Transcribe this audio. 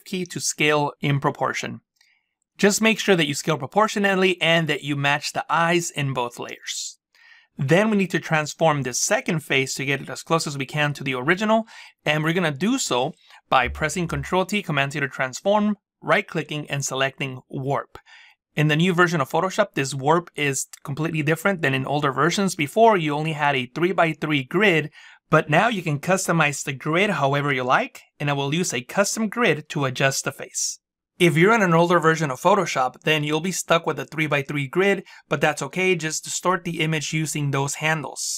key to scale in proportion. Just make sure that you scale proportionally and that you match the eyes in both layers. Then we need to transform this second face to get it as close as we can to the original, and we're going to do so by pressing Ctrl-T, Command-T to transform, right-clicking, and selecting Warp. In the new version of Photoshop, this warp is completely different than in older versions. Before, you only had a 3x3 grid, but now you can customize the grid however you like, and I will use a custom grid to adjust the face. If you're in an older version of Photoshop, then you'll be stuck with a 3x3 grid, but that's okay, just distort the image using those handles.